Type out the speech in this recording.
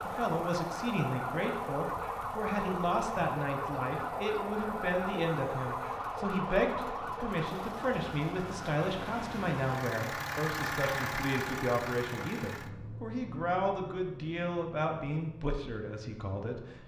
The fellow was exceedingly grateful, for had he lost that knight's life, it would have been the end of him. So he begged permission to furnish me with the stylish costume I now wear. Horse especially pleased with the operation either, for he growled a good deal about being butchered, as he called it,